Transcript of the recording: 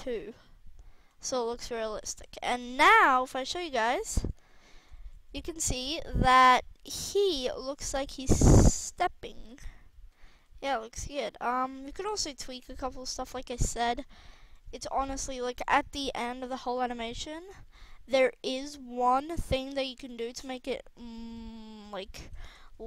too. So it looks realistic. And now, if I show you guys, you can see that he looks like he's stepping. Yeah, it looks good. You can also tweak a couple of stuff, like I said. It's honestly, like, at the end of the whole animation, there is one thing that you can do to make it, like,